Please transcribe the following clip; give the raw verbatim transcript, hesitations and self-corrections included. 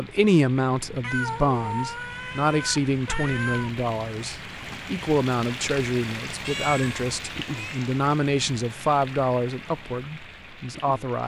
any amount of these bonds not exceeding twenty million dollars, equal amount of treasury notes without interest in denominations of five dollars and upward is authorized.